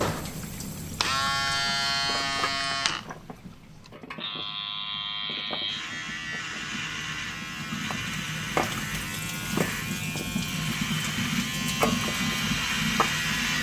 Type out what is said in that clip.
(no speech)